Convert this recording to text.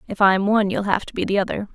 If I'm one, you'll have to be the other.